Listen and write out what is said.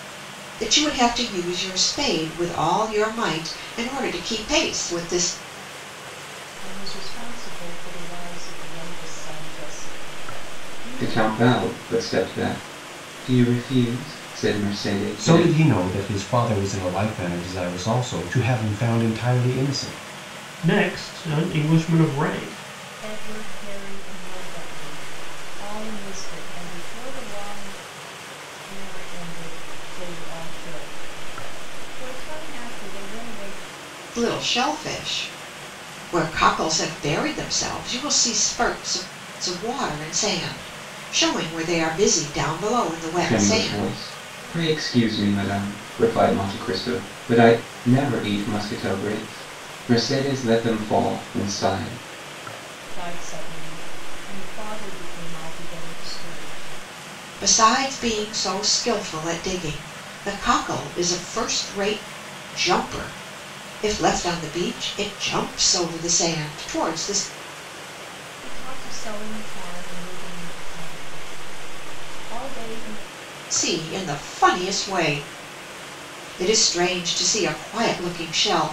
that you would have to use your spade with all your might in order to keep pace with this. I was responsible for the rise of the youngest son, Jesse. The Count bowed, but stepped back. Do you refuse? Said Mercedes. So did he know that his father was in a like manner desirous also to have him found entirely innocent. Next, an Englishman of rank. Edward, Harry, and Lord Beckley, all enlisted, and before the long war ended, they were all killed. For a time after, they went away. Little shellfish, where cockles have buried themselves, you will see spurts of water and sand, showing where they are busy down below in the wet sand. Pray excuse me, madame, replied Monte Cristo, but I never eat muscatel grapes. Mercedes let them fall and sighed. Died suddenly, and the father became altogether discouraged. Besides being so skillful at digging, the cockle is a first-rate jumper. If left on the beach, it jumps over the sand towards the sea. He talked of selling the farm and moving into town. All day in the funniest way. It is strange to see a quiet-looking shell